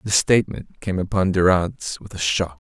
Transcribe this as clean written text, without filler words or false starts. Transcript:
The statement came upon Durrance with a shock.